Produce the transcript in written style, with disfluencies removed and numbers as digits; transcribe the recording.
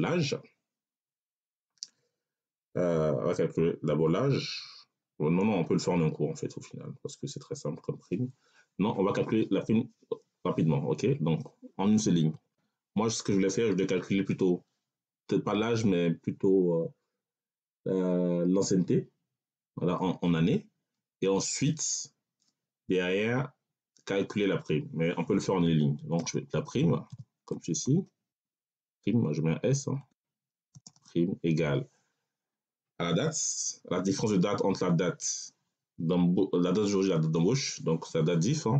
l'âge. On va calculer d'abord l'âge. Non, on peut le faire en un cours en fait au final, parce que c'est très simple comme prime. Non, on va calculer la prime rapidement, ok? Donc, en une seule ligne. Moi, ce que je vais faire, je vais calculer plutôt, peut-être pas l'âge, mais plutôt l'ancienneté, voilà, en année. Et ensuite, derrière, calculer la prime. Mais on peut le faire en une ligne. Donc, je vais la prime, comme ceci. Prime, je mets un S. Hein. Prime égale à la date, la différence de date entre la date d'embauche, la date d'embauche, donc c'est la date diff, hein,